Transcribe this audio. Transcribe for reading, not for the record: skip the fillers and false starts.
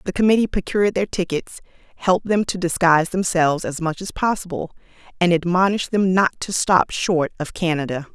The committee procured their tickets, helped them to disguise themselves as much as possible, and admonished them not to stop short of Canada.